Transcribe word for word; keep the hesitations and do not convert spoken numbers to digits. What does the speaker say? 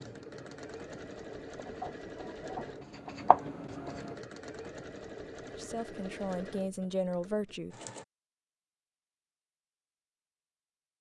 Self-control and gains in general virtue.